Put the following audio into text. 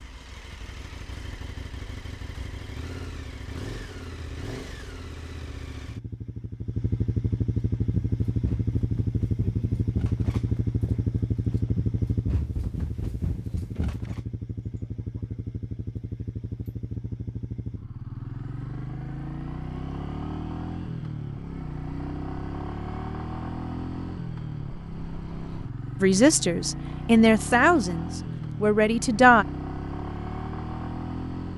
Resistors, in their thousands, were ready to die.